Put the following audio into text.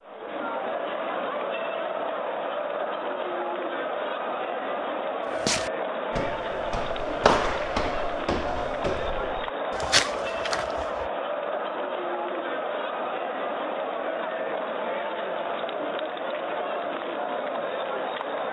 (no speech)